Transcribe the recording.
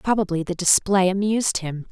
Probably the display amused him.